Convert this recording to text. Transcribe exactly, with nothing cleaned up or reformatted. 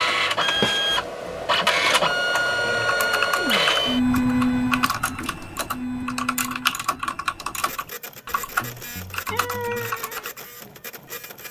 (no speech)